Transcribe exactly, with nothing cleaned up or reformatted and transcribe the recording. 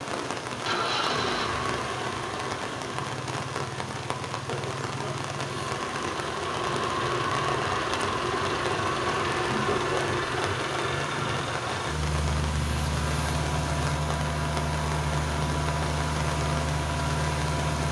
(no speech)